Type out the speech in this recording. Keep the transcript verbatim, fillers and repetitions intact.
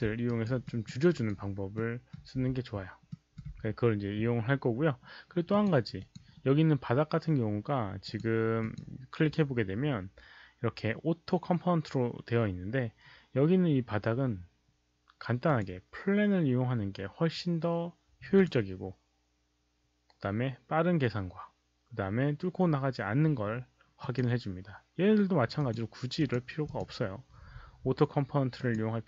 를 이용해서 좀 줄여주는 방법을 쓰는 게 좋아요. 그걸 이제 이용할 거고요. 그리고 또 한 가지, 여기 있는 바닥 같은 경우가 지금 클릭해 보게 되면 이렇게 오토 컴포넌트로 되어 있는데, 여기 있는 이 바닥은 간단하게 플랜을 이용하는 게 훨씬 더 효율적이고, 그 다음에 빠른 계산과 그 다음에 뚫고 나가지 않는 걸 확인을 해줍니다. 얘네들도 마찬가지로 굳이 이럴 필요가 없어요. 오토 컴포넌트를 이용할